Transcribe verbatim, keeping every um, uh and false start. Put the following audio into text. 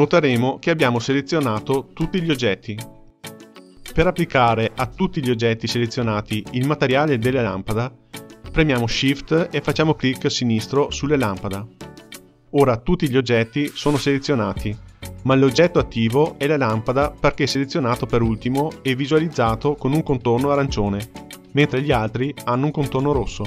noteremo che abbiamo selezionato tutti gli oggetti. Per applicare a tutti gli oggetti selezionati il materiale della lampada, premiamo Shift e facciamo clic sinistro sulle lampada. Ora tutti gli oggetti sono selezionati, ma l'oggetto attivo è la lampada perché è selezionato per ultimo e visualizzato con un contorno arancione, mentre gli altri hanno un contorno rosso.